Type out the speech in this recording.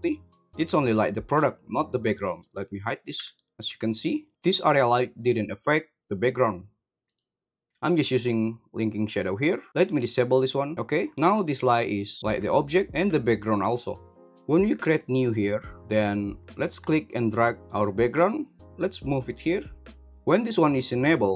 It's only like the product, not the background. Let me hide this. As you can see, this area light didn't affect the background. I'm just using linking shadow here. Let me disable this one. Okay, now this light is like the object and the background also. When we create new here, then let's click and drag our background. Let's move it here. When this one is enabled,